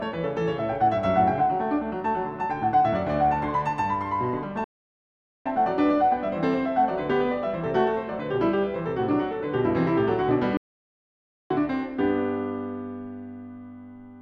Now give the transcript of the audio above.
(no speech)